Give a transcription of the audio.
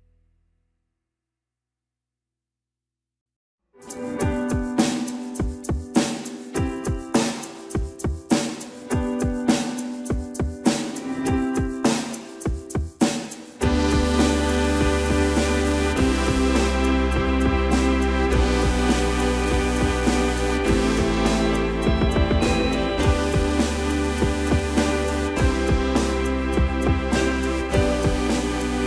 (no speech)